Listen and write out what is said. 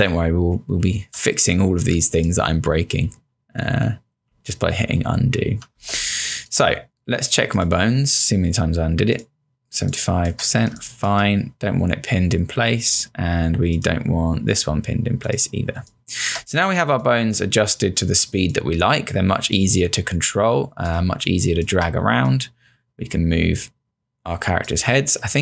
don't worry, we'll be fixing all of these things that I'm breaking just by hitting undo. So let's check my bones, see how many times I undid it. 75%, fine. Don't want it pinned in place, and we don't want this one pinned in place either. So now we have our bones adjusted to the speed that we like. They're much easier to control, much easier to drag around. We can move our characters' heads. I think